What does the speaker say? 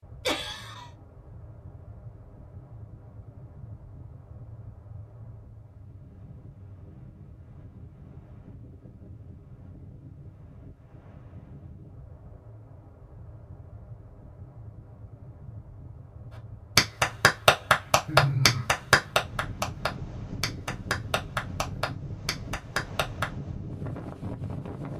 (no speech)